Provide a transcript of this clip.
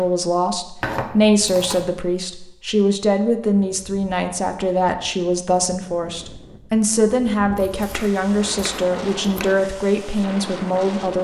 was lost? Nay, sir, said the priest. She was dead within these 3 nights after that she was thus enforced. And sithen have they kept her younger sister, which endureth great pains with mold other